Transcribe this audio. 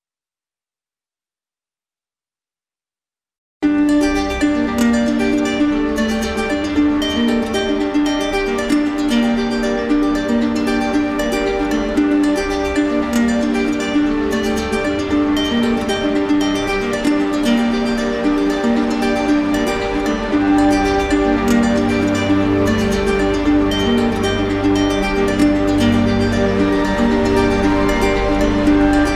(no speech)